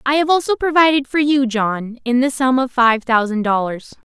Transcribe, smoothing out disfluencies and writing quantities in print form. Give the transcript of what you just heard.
I have also provided for you, John, in the sum of $5,000.